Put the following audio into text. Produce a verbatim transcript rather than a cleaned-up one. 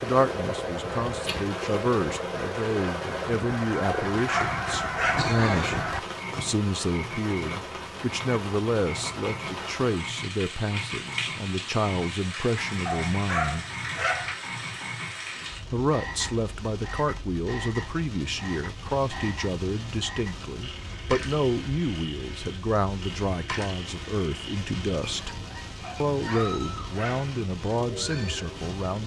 The darkness was constantly traversed by vague, ever-new apparitions, vanishing as soon as they appeared, which nevertheless left a trace of their passage on the child's impressionable mind. The ruts left by the cartwheels of the previous year crossed each other distinctly, but no new wheels had ground the dry clods of earth into dust. The road wound in a broad semicircle round